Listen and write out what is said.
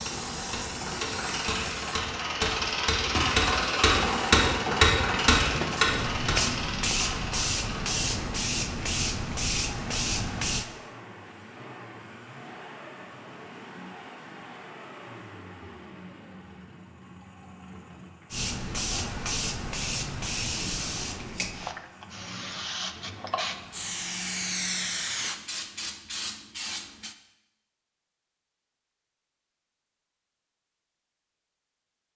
(no speech)